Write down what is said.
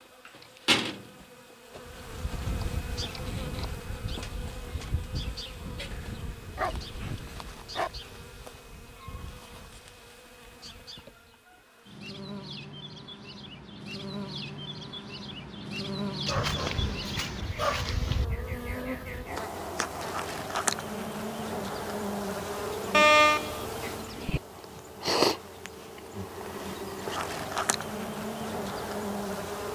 (no speech)